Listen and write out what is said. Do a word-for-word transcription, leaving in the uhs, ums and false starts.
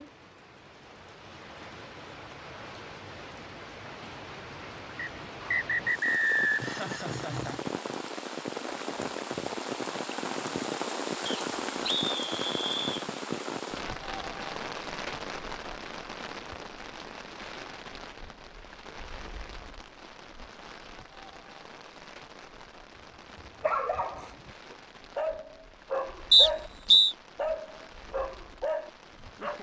(no speech)